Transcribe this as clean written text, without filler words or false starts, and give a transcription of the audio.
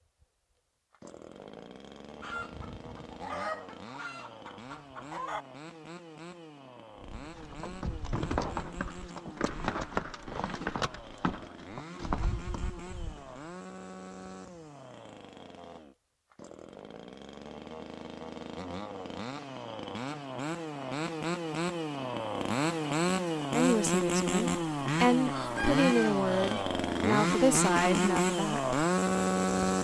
And putting in a word. Now for this side, now for that.